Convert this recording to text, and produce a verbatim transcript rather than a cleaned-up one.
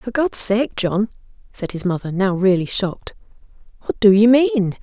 "For God's sake, John," said his mother, now really shocked. "What do you mean?